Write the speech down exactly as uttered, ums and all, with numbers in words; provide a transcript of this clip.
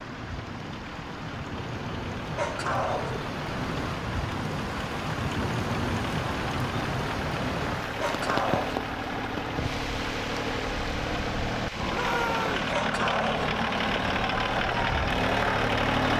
(no speech)